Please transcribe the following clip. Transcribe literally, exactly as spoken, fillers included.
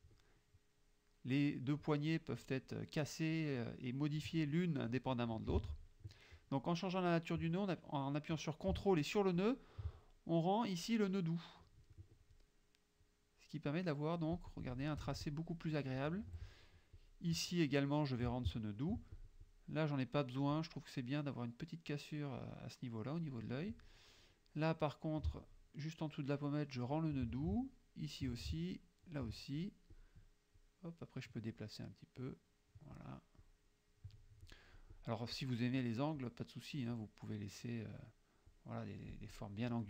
Les deux poignées peuvent être cassées et modifiées l'une indépendamment de l'autre. Donc en changeant la nature du nœud, en appuyant sur contrôle et sur le nœud, on rend ici le nœud doux. Ce qui permet d'avoir donc, regardez, un tracé beaucoup plus agréable. Ici également, je vais rendre ce nœud doux. Là, j'en ai pas besoin. Je trouve que c'est bien d'avoir une petite cassure à ce niveau-là, au niveau de l'œil. Là, par contre, juste en dessous de la pommette, je rends le nœud doux. Ici aussi, là aussi. Hop, après, je peux déplacer un petit peu. Voilà. Alors, si vous aimez les angles, pas de souci, hein, vous pouvez laisser euh, voilà, des, des formes bien angulaires.